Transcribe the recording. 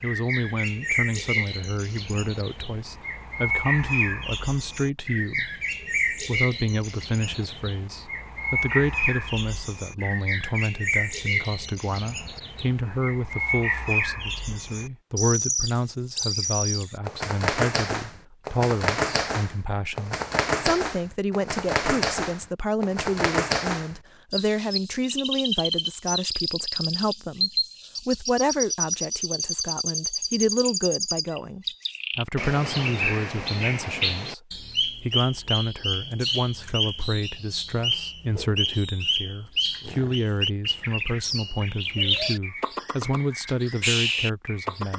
It was only when, turning suddenly to her, he blurted out twice, "I've come to you, I've come straight to you," without being able to finish his phrase, that the great pitifulness of that lonely and tormented death in Costaguana came to her with the full force of its misery. The words it pronounces have the value of acts of integrity, tolerance, and compassion. Some think that he went to get proofs against the parliamentary leaders of England of their having treasonably invited the Scottish people to come and help them. With whatever object he went to Scotland, he did little good by going. After pronouncing these words with immense assurance, he glanced down at her and at once fell a prey to distress, incertitude, and fear, peculiarities from a personal point of view, too, as one would study the varied characters of men.